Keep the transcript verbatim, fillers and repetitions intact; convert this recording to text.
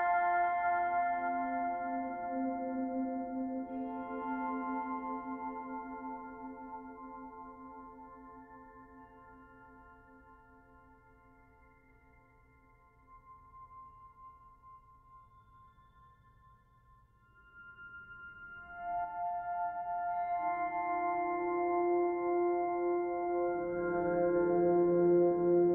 (no speech)